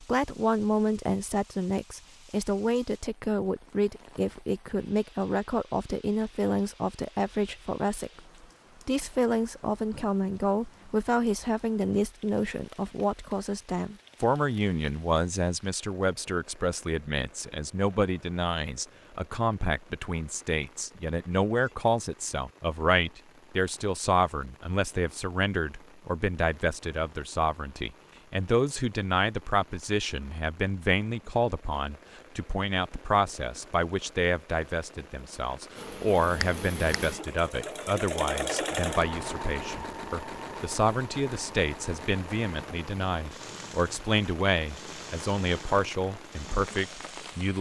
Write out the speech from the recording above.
Glad one moment and sad the next is the way the ticker would read if it could make a record of the inner feelings of the average thoracic. These feelings often come and go without his having the least notion of what causes them. Former Union was, as Mr. Webster expressly admits, as nobody denies, a compact between states, yet it nowhere calls itself of right. They are still sovereign, unless they have surrendered or been divested of their sovereignty. And those who deny the proposition have been vainly called upon to point out the process by which they have divested themselves, or have been divested of it, otherwise than by usurpation. The sovereignty of the states has been vehemently denied, or explained away as only a partial, imperfect,